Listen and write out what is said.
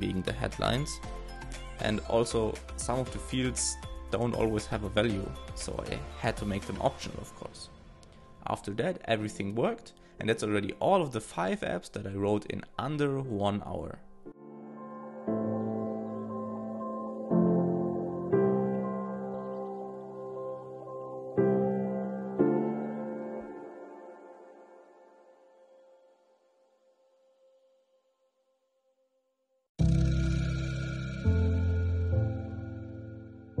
being the headlines, and also some of the fields don't always have a value, so I had to make them optional, of course. After that, everything worked, and that's already all of the 5 apps that I wrote in under 1 hour.